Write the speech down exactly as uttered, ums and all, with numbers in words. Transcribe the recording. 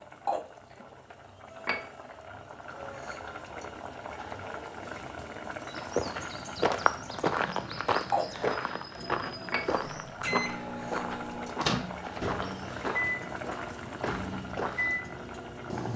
(no speech)